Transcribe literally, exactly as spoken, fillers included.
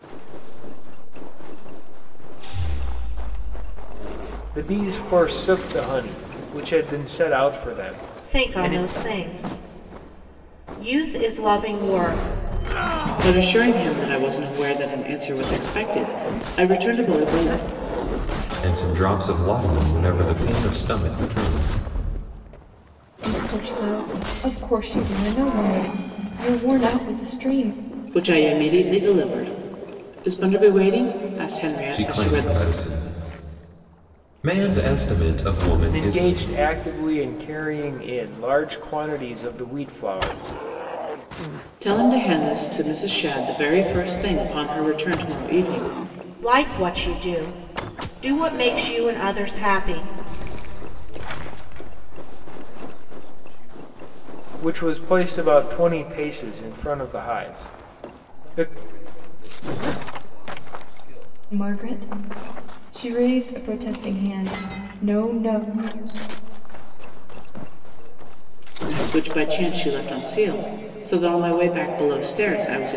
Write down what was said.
The bees forsook the honey, which had been set out for them. Think on those things. Youth is loving work. But assuring him that I wasn't aware that an answer was expected, I returned a bowl of milk. And some drops of laudanum whenever the pain of stomach returned. Poor child, of course you do, and no worry. You're worn out with the stream. Which I immediately delivered. Is Bunderby waiting? Asked Henriette. She claimed the medicine. Man's estimate of woman is engaged actively in carrying in large quantities of the wheat flour. Tell him to hand this to Missus Shadd the very first thing upon her return tomorrow evening. Like what you do. Do what makes you and others happy. Which was placed about twenty paces in front of the hives. The Margaret? She raised a protesting hand. No, no. Which by chance she left unsealed, so that on my way back below stairs I was